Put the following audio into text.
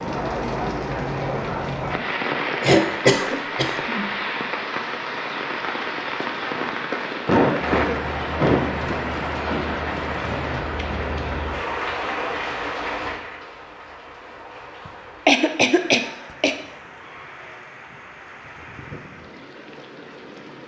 (no speech)